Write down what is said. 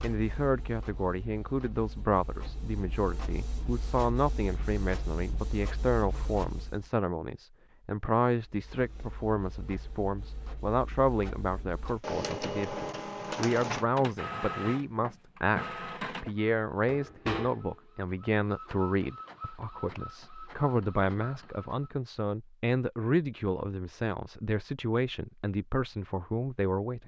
In the third category he included those brothers, the majority, who saw nothing in Freemasonry but the external forms and ceremonies, and prized the strict performance of these forms without troubling about their purport or significance. "We are browsing, but we must act." Pierre raised his notebook and began to read. Of awkwardness, covered by a mask of unconcern and ridicule of themselves, their situation, and the person for whom they were waiting.